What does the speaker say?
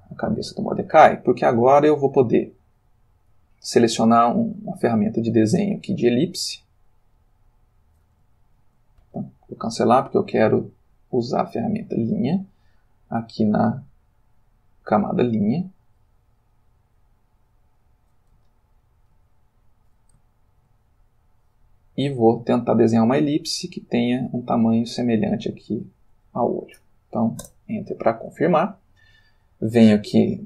a cabeça do Mordecai, porque agora eu vou poder selecionar uma ferramenta de desenho aqui de elipse. Vou cancelar porque eu quero usar a ferramenta linha aqui na camada linha. E vou tentar desenhar uma elipse que tenha um tamanho semelhante aqui ao olho. Então, Enter para confirmar. Venho aqui